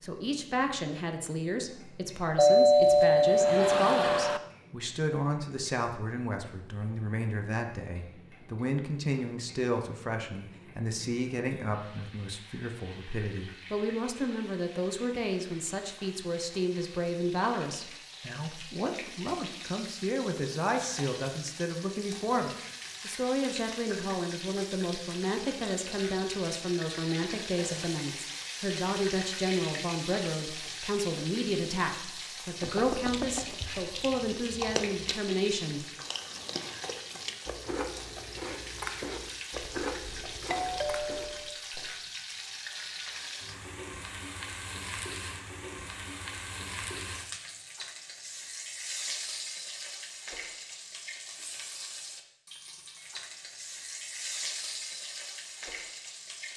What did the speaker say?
So each faction had its leaders, its partisans, its badges, and its followers. We stood on to the southward and westward during the remainder of that day, the wind continuing still to freshen, and the sea getting up with most fearful rapidity. But we must remember that those were days when such feats were esteemed as brave and valorous. Now, what lover comes here with his eyes sealed up instead of looking before him? The story of Jacqueline of Holland is one of the most romantic that has come down to us from those romantic days of the knights. Her doughty Dutch general, von Bredrode, counseled immediate attack, but the girl countess, so full of enthusiasm and determination,